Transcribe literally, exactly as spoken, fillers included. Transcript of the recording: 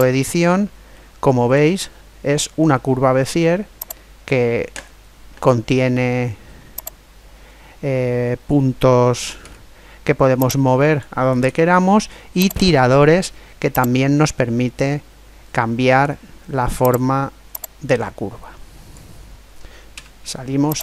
edición, como veis, es una curva Bézier que contiene eh, puntos que podemos mover a donde queramos y tiradores que también nos permite cambiar la forma de la curva. Salimos